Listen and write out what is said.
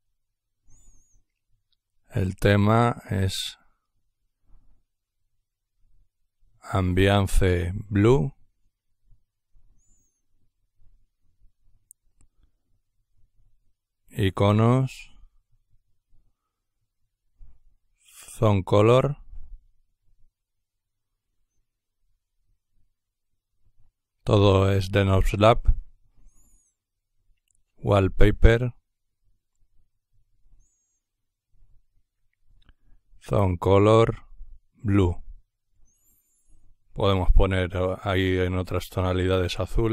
El tema es Ambiance Blue iconos Zone Color todo es de Nodeslab Wallpaper Zone Color Blue. Podemos poner ahí en otras tonalidades azul.